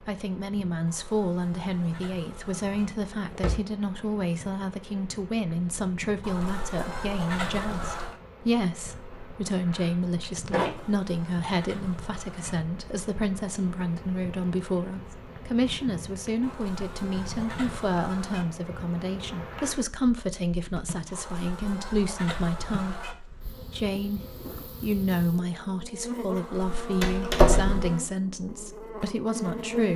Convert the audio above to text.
I think many a man's fall under Henry VIII was owing to the fact that he did not always allow the king to win in some trivial matter of game or joust. Yes, returned Jane maliciously, nodding her head in emphatic assent as the princess and Brandon rode on before us. Commissioners were soon appointed to meet and confer on terms of accommodation. This was comforting if not satisfying, and loosened my tongue. Jane, you know my heart is full of love for you. A sounding sentence, but it was not true.